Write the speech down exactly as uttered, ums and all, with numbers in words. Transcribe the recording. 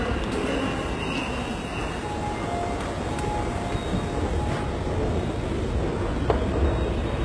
(no speech)